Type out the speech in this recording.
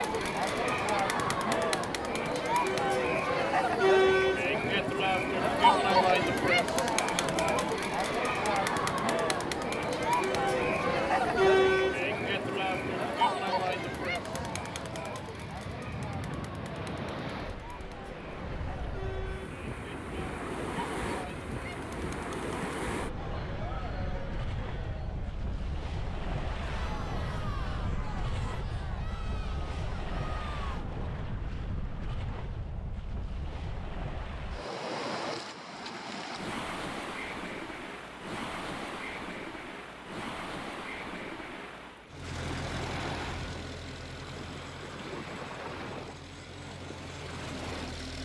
(no speech)